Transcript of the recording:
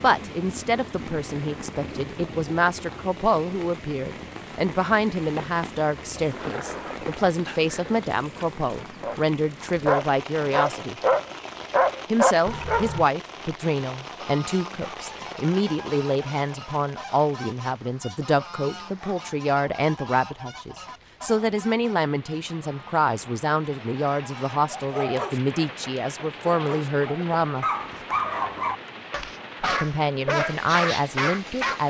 But instead of the person he expected, it was Master Cropole who appeared, and behind him in the half-dark staircase, the pleasant face of Madame Cropole, rendered trivial by curiosity. Himself, his wife, Pittrino, and 2 cooks immediately laid hands upon all the inhabitants of the dove-cote, the poultry-yard, and the rabbit-hutches, so that as many lamentations and cries resounded in the yards of the hostelry of the Medici as were formerly heard in Rama. A companion with an eye as limpid